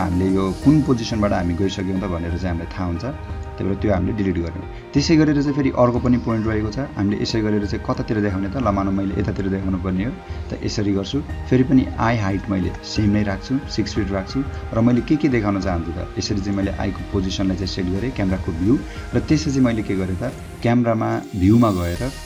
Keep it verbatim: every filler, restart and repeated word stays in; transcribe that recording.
हामीले यो कुन पोजिसनबाट हामी गइसक्यौं त भनेर चाहिँ हामीलाई थाहा हुन्छ त्यही भएर त्यो हामीले डिलिट गर्यौं त्यसै गरेर चाहिँ फेरि अर्को पनि पोइन्ट रहेको छ हामीले यसै गरेर चाहिँ कतातिर देखाउने त ल मानौ मैले यतातिर देखाउनु पर्ने हो त यसरी गर्छु फेरि पनि आई हाइट मैले सेम नै राख्छु सिक्स फिट राख्छु र मैले के के देखाउन चाहन्छु त यसरी चाहिँ मैले आई को पोजिसनलाई चाहिँ सेट गरे क्यामेराको भ्यू र त्यसपछि मैले के गरे त क्यामेरामा भ्यूमा गएर